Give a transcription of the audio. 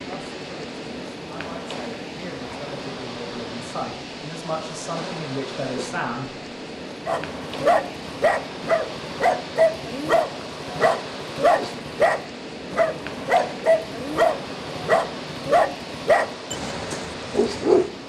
Inasmuch as something in which there is sound